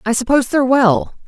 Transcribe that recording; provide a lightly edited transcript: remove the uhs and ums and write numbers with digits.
I suppose they're well.